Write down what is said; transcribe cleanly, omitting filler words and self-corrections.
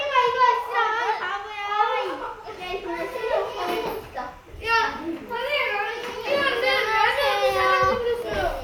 (no speech)